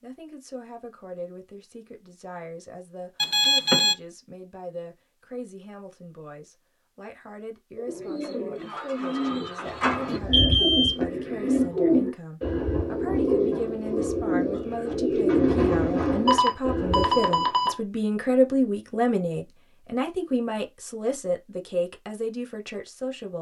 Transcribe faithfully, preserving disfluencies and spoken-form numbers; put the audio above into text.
Nothing could so have accorded with their secret desires as the little changes made by the crazy Hamilton boys, light-hearted, irresponsible, and frivolous changes that could not be encompassed by the Careys' slender income. A party could be given in this barn with Mother to play the piano and Mister Popham the fiddle. This would be incredibly weak lemonade, and I think we might solicit the cake as they do for church sociables.